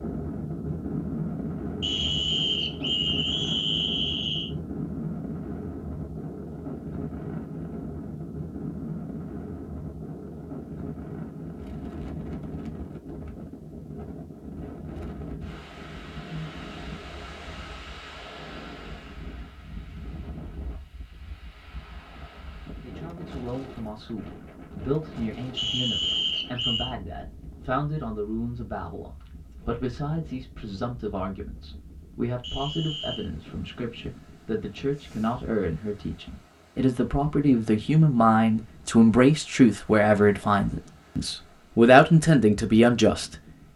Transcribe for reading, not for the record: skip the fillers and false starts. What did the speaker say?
Role from Asu, built near ancient Nineveh, and from Baghdad, founded on the ruins of Babylon. But besides these presumptive arguments, we have positive evidence from Scripture that the Church cannot err in her teaching. It is the property of the human mind to embrace truth wherever it finds it. Without intending to be unjust,